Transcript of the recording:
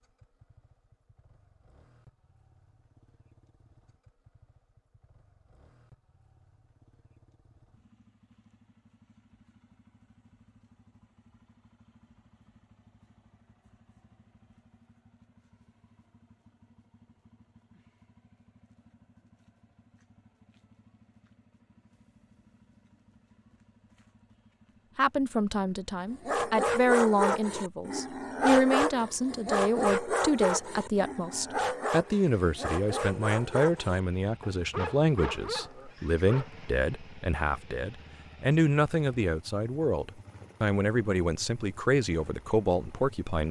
Happened from time to time, at very long intervals. He remained absent a day or 2 days at the utmost. At the university, I spent my entire time in the acquisition of languages, living, dead, and half dead, and knew nothing of the outside world. Time when everybody went simply crazy over the cobalt and porcupine